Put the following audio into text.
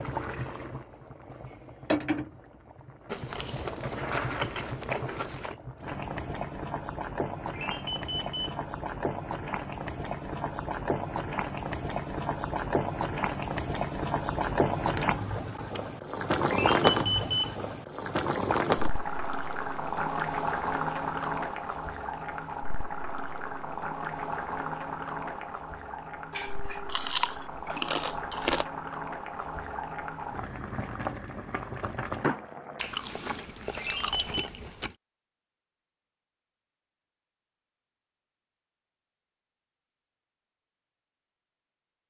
(no speech)